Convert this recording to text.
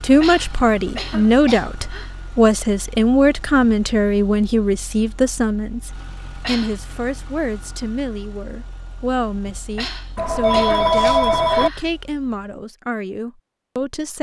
Too much party, no doubt, was his inward commentary when he received the summons. And his first words to Millie were, "Well, Missy, so you are down with fruitcake and mottos, are you? Go to